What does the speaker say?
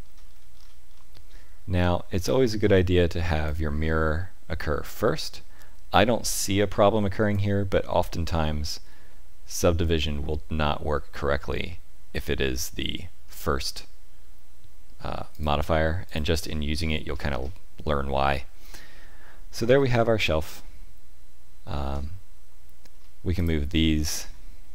Now, it's always a good idea to have your mirror occur first. I don't see a problem occurring here, but oftentimes subdivision will not work correctly if it is the first modifier, and just in using it you'll kind of learn why. So there we have our shelf. We can move these